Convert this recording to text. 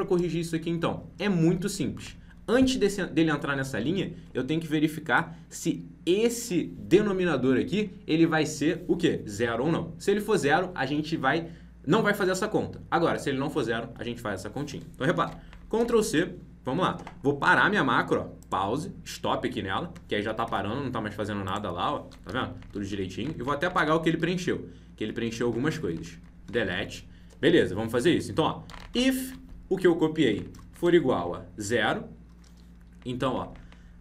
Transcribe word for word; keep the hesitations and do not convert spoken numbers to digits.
para corrigir isso aqui, então? É muito simples. Antes desse, dele entrar nessa linha, eu tenho que verificar se esse denominador aqui, ele vai ser o quê? Zero ou não. Se ele for zero, a gente vai, não vai fazer essa conta. Agora, se ele não for zero, a gente faz essa continha. Então, repara, control C, vamos lá. Vou parar minha macro, ó, pause, stop aqui nela, que aí já tá parando, não tá mais fazendo nada lá, ó, tá vendo? Tudo direitinho. E vou até apagar o que ele preencheu, que ele preencheu algumas coisas. Delete. Beleza, vamos fazer isso. Então, ó, if o que eu copiei for igual a zero, então, ó,